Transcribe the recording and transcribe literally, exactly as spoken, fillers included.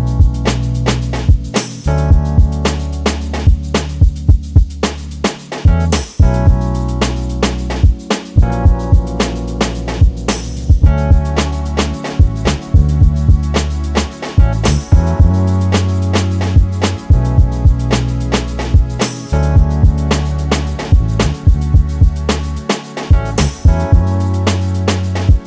(no speech)